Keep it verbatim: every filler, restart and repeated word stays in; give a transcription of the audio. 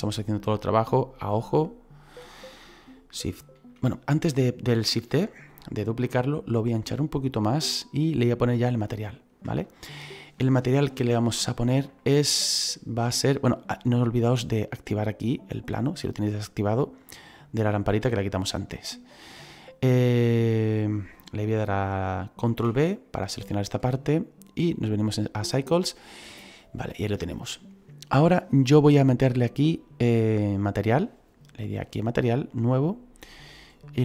Estamos haciendo todo el trabajo a ojo. Shift. Bueno, antes de, del Shift T, de duplicarlo, lo voy a hinchar un poquito más y le voy a poner ya el material, ¿vale? El material que le vamos a poner es, va a ser, bueno, no olvidaos de activar aquí el plano, si lo tenéis desactivado, de la lamparita que la quitamos antes. Eh, le voy a dar a control B para seleccionar esta parte y nos venimos a Cycles. Vale, y ahí lo tenemos. Ahora yo voy a meterle aquí eh, material, le doy aquí material nuevo